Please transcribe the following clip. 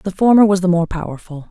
The former was the more powerful.